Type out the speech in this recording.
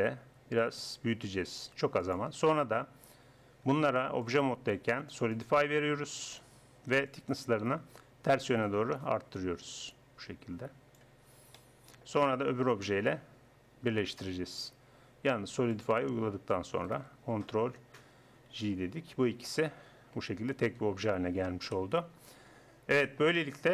biraz büyüteceğiz. Çok az ama. Sonra da bunlara obje moddayken solidify veriyoruz ve thickness'larını ters yöne doğru arttırıyoruz. Bu şekilde. Sonra da öbür objeyle birleştireceğiz. Yani solidify uyguladıktan sonra Ctrl J dedik. Bu ikisi bu şekilde tek bir obje haline gelmiş oldu. Evet, böylelikle